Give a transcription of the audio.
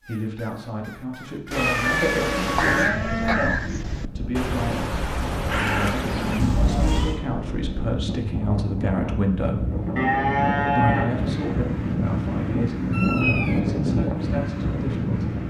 He lived outside the castle ship to be a driver. Something to account for his purse sticking out of the garage window. I never saw him about 5 years ago. Since circumstances were difficult.